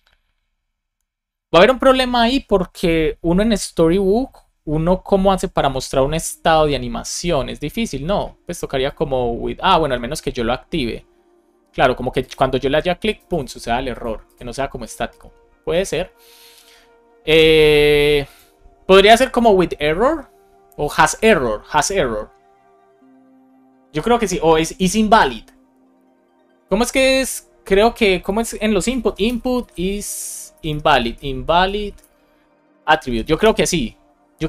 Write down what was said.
Va a haber un problema ahí porque uno en Storybook, uno cómo hace para mostrar un estado de animación. Es difícil, ¿no? Pues tocaría como... bueno, al menos que yo lo active. Claro, como que cuando yo le haya clic, pum, suceda el error. Que no sea como estático. Puede ser. Podría ser como with error. O has error. Yo creo que sí. O is invalid. ¿Cómo es que es? Creo que... ¿Cómo es en los input? Input is invalid. Invalid attribute. Yo creo que sí. Yo